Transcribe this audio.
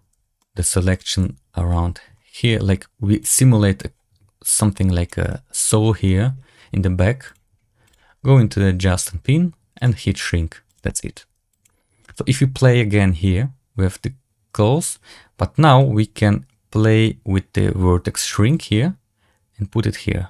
the selection around here, like we simulate something like a saw here in the back, go into the adjust and pin and hit shrink. That's it. So if you play again here, we have the close, but now we can play with the vertex shrink here and put it here.